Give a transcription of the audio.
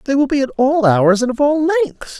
They will be at all hours and of all lengths.